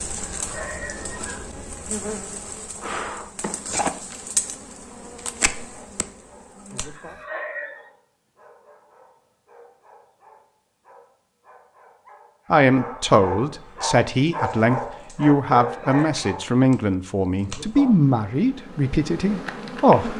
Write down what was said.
I am told, said he at length, you have a message from England for me. To be married? Repeated he. Oh,